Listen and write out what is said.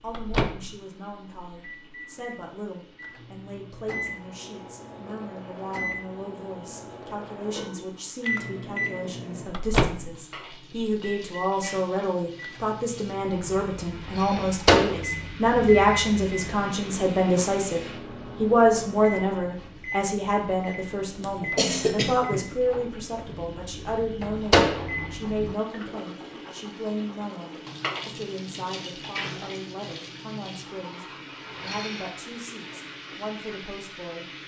All the morning she was melancholy, said but little, and laid plates in her sheets, murmuring the while in a low voice calculations which seemed to be calculations of distances. He who gave to all so readily thought this demand exorbitant and almost odious. None of the actions of his conscience had been decisive. He was, more than ever, as he had been at the first moment. The thought was clearly perceptible, but she uttered no name, she made no complaint, she blamed no one. He stood inside with fond colored letters hung on springs, and having but 2 seats, one for the post boy